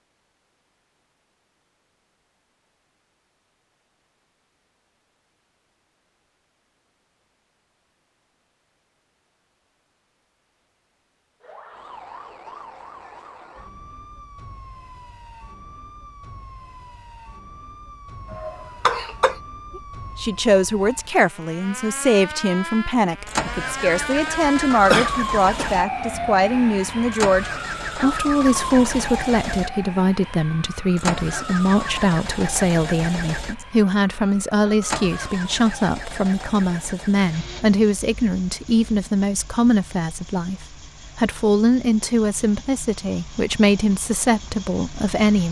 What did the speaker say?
She chose her words carefully and so saved him from panic. He could scarcely attend to Margaret, who brought back disquieting news from the George. After all his forces were collected, he divided them into 3 bodies and marched out to assail the enemy, who had from his earliest youth been shut up from the commerce of men, and who was ignorant even of the most common affairs of life, had fallen into a simplicity which made him susceptible of any